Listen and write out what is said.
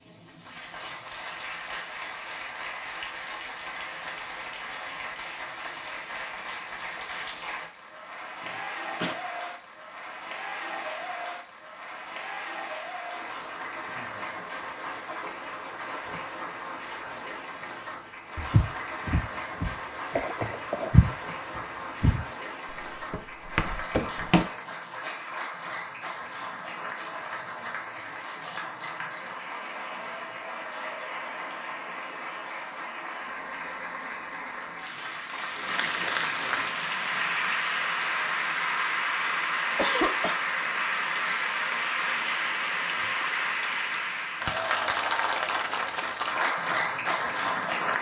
(no speech)